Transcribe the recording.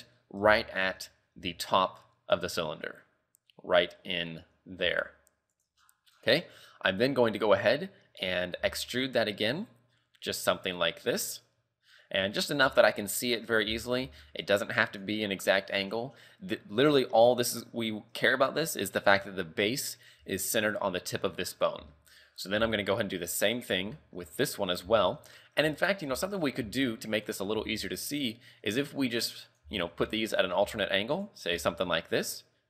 right at the top of the cylinder, right in there. Okay, I'm then going to go ahead and extrude that again, just something like this, and just enough that I can see it very easily. It doesn't have to be an exact angle. Literally all we care about this is the fact that the base is centered on the tip of this bone. So then I'm going to go ahead and do the same thing with this one as well. And in fact, something we could do to make this a little easier to see is if we just, put these at an alternate angle, say something like this,